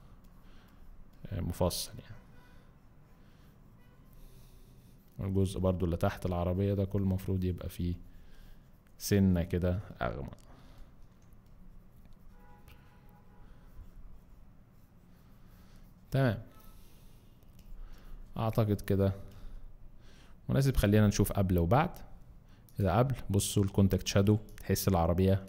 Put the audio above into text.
مفصل يعني. الجزء برضو اللي تحت العربية ده كل مفروض يبقى فيه سنة كده اغمق. تمام، اعتقد كده مناسب. خلينا نشوف قبل وبعد. كده قبل، بصوا الكونتاكت شادو، تحس العربية